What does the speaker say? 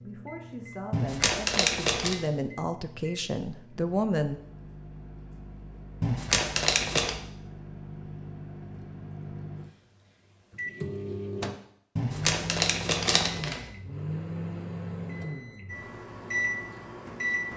Before she saw them, Edna could see them in altercation. The woman